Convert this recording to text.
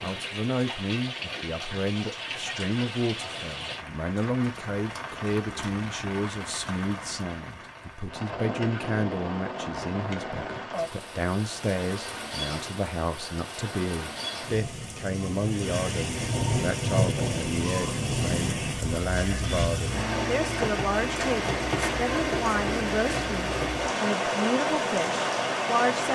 Out of an opening at the upper end, a stream of water fell and ran along the cave clear between shores of smooth sand. He put his bedroom candle and matches in his pocket, got downstairs and out of the house and up to Beale. Death came among the Arden, that child and the air came from the lands of Arden. There stood a large table spread with wine and roast beef and a beautiful fish, large